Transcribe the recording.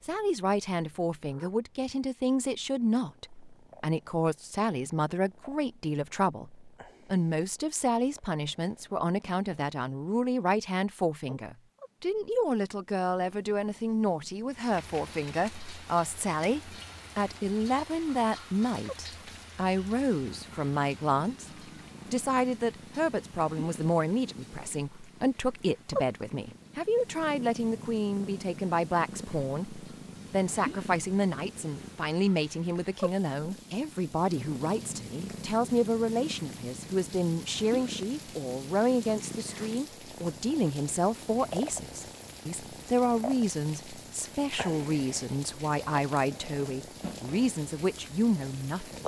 Sally's right-hand forefinger would get into things it should not, and it caused Sally's mother a great deal of trouble. And most of Sally's punishments were on account of that unruly right-hand forefinger. "Didn't your little girl ever do anything naughty with her forefinger?" asked Sally. At 11 that night, I rose from my glance, decided that Herbert's problem was the more immediately pressing, and took it to bed with me. "Have you tried letting the queen be taken by Black's pawn, then sacrificing the knights and finally mating him with the king alone? Everybody who writes to me tells me of a relation of his who has been shearing sheep or rowing against the stream or dealing himself 4 aces. There are reasons, special reasons, why I ride Toby, reasons of which you know nothing.